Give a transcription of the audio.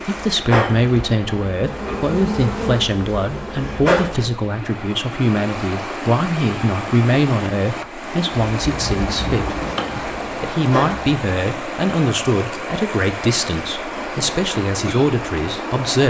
If the spirit may return to earth, clothed in flesh and blood, and all the physical attributes of humanity, why may it not remain on earth as long as it sees fit, that he might be heard and understood at a great distance, especially as his auditories observe